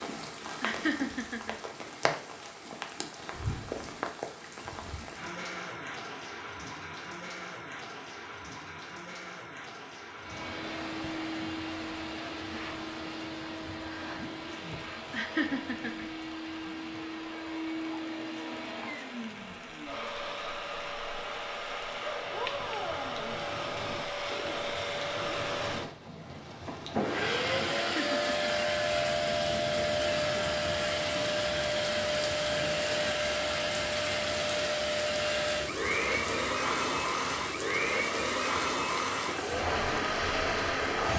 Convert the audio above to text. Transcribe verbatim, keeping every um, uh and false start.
(no speech)